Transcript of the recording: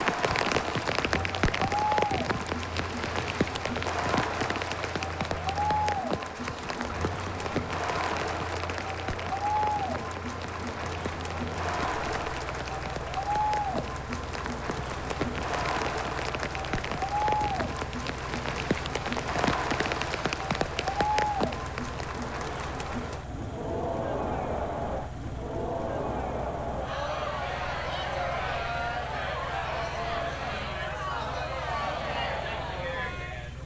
(no speech)